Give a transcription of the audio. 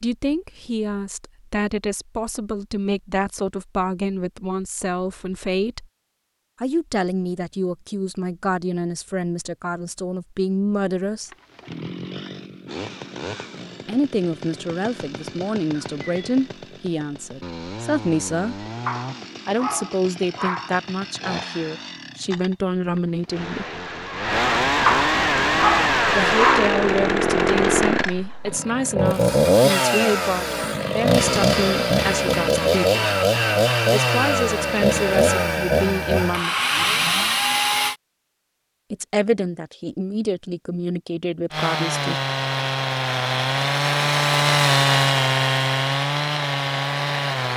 Do you think, he asked, that it is possible to make that sort of bargain with oneself and fate? Are you telling me that you accused my guardian and his friend Mr. Cardlestone of being murderers? Anything of Mr. Elphick this morning, Mr. Brayton? He answered. Certainly, sir. I don't suppose they think that much out here, she went on ruminatingly. The hotel where Mr. Dale sent me, it's nice enough, and it's very but very stuffy as regards people. It's twice as expensive as it would be in London. It's evident that he immediately communicated with Cardlestone.